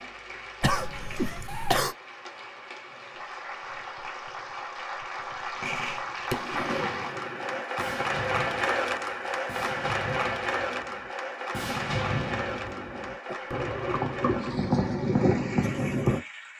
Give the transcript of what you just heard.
(no speech)